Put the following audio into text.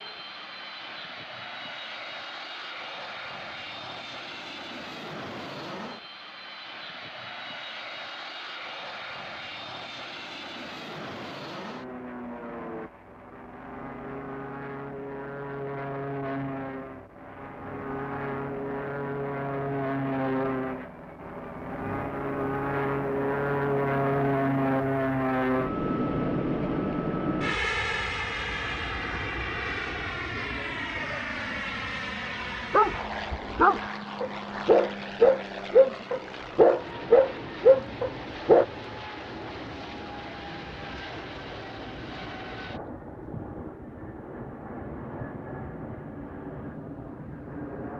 (no speech)